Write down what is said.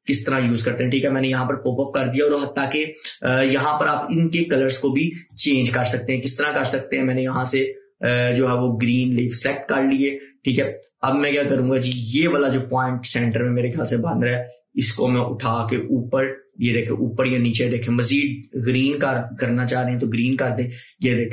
किस तरह यूज करते हैं। ठीक है, मैंने यहाँ पर पॉप अप कर दिया और ताकि यहाँ पर आप इनके कलर्स को भी चेंज कर सकते हैं। किस तरह कर सकते हैं, मैंने यहाँ से जो है वो ग्रीन लीफ सेलेक्ट कर लिए। ठीक है, अब मैं क्या करूंगा जी, ये वाला जो पॉइंट सेंटर में मेरे ख्याल से बन रहा है, इसको मैं उठा के ऊपर, ये देखें ऊपर या नीचे देखें, मजीद ग्रीन करना चाह रहे हैं तो ग्रीन कर दें। ये देखें